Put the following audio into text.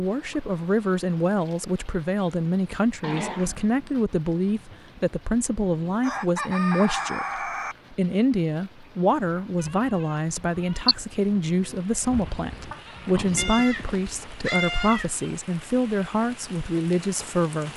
Worship of rivers and wells, which prevailed in many countries, was connected with the belief that the principle of life was in moisture. In India, water was vitalized by the intoxicating juice of the soma plant, which inspired priests to utter prophecies and filled their hearts with religious fervor.